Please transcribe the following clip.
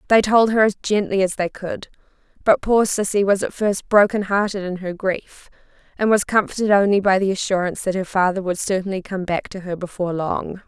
They told her as gently as they could, but poor Sissy was at first broken-hearted in her grief, and was comforted only by the assurance that her father would certainly come back to her before long.